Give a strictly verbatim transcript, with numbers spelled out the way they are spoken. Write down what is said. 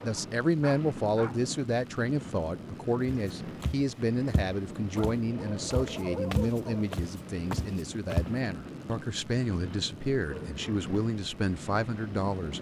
Thus every man will follow this or that train of thought according as he has been in the habit of conjoining and associating mental images of things in this or that manner. Cocker Spaniel had disappeared, and she was willing to spend five hundred dollars